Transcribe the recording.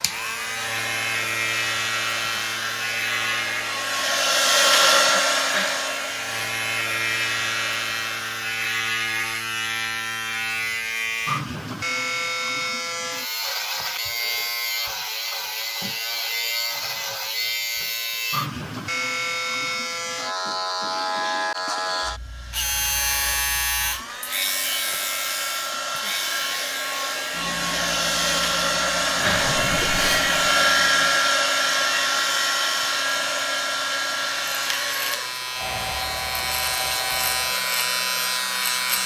(no speech)